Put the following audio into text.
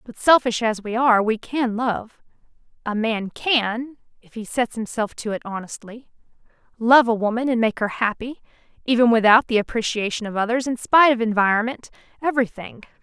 But selfish as we are, we can love. A man can, if he sets himself to it honestly. Love a woman and make her happy, even without the appreciation of others, in spite of environment, everything.